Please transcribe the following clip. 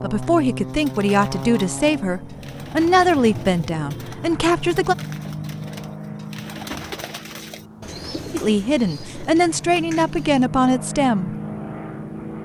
But before he could think what he ought to do to save her, another leaf bent down and captured the glass, completely hidden and then straightening up again upon its stem.